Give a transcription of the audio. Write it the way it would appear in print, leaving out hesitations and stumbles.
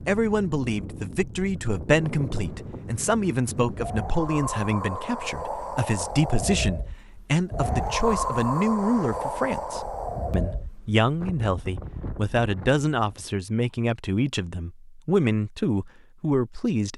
Everyone believed the victory to have been complete, and some even spoke of Napoleon's having been captured, of his deposition, and of the choice of a new ruler for France. Young and healthy, without a dozen officers making up to each of them. Women, too, who were pleased